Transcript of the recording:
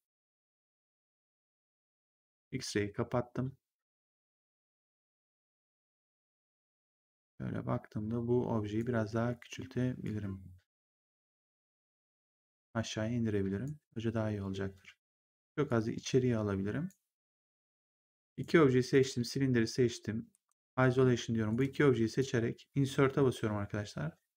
X-ray'i kapattım. Böyle baktığımda bu objeyi biraz daha küçültebilirim. Aşağıya indirebilirim. Böylece daha iyi olacaktır. Çok az içeriye alabilirim. İki objeyi seçtim. Silindiri seçtim. Isolation diyorum. Bu iki objeyi seçerek Insert'a basıyorum arkadaşlar.